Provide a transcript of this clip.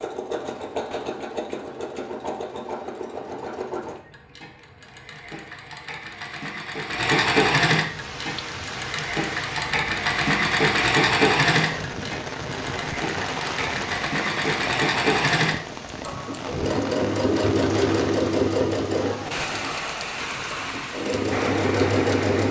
(no speech)